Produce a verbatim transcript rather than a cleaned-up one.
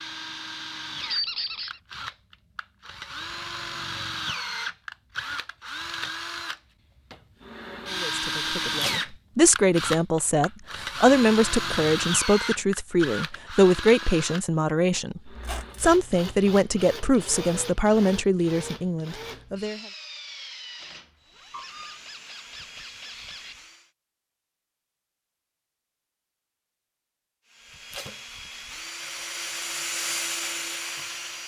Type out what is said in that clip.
This great example set, other members took courage and spoke the truth freely, though with great patience and moderation. Some think that he went to get proofs against the parliamentary leaders in England of their